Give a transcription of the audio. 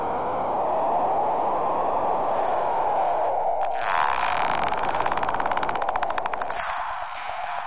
(no speech)